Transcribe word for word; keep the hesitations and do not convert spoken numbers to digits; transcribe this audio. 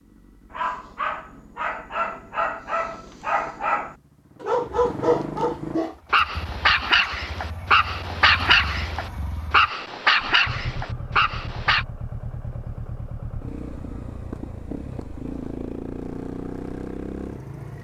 (no speech)